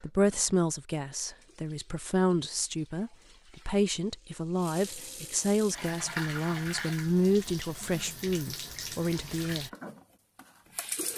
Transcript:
The breath smells of gas. There is profound stupor. The patient, if alive, exhales gas from the lungs when moved into a fresh room or into the air.